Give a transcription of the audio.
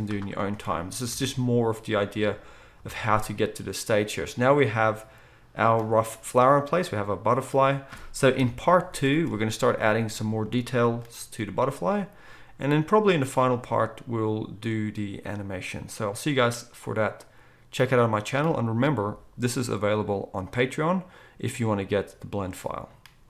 do in your own time. This is just more of the idea of how to get to the stage here. So now we have our rough flower in place, we have a butterfly. So in part 2, we're going to start adding some more details to the butterfly. And then probably in the final part, we'll do the animation. So I'll see you guys for that. Check it out on my channel. And remember, this is available on Patreon if you want to get the blend file.